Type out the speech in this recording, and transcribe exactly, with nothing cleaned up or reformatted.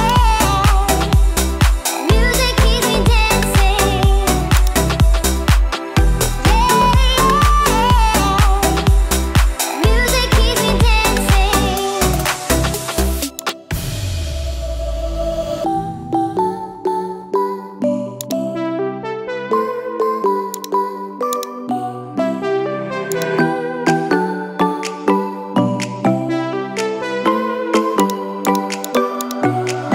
(no speech)